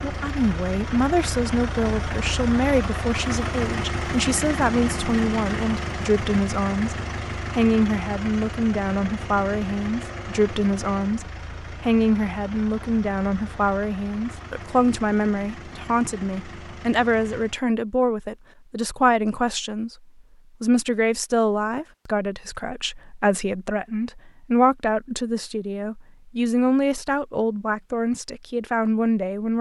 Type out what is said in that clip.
Well, anyway, Mother says no girl of hers she'll marry before she's of age, and she says that means 21, and drooped in his arms, hanging her head and looking down on her flowery hands, drooped in his arms, hanging her head and looking down on her flowery hands. It clung to my memory, it haunted me, and ever as it returned it bore with it the disquieting questions. Was Mr. Graves still alive? Guarded his crutch, as he had threatened, and walked out to the studio, using only a stout old blackthorn stick he had found one day when